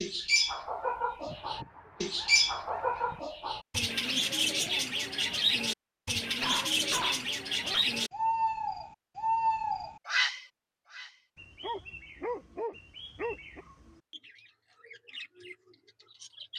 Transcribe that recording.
(no speech)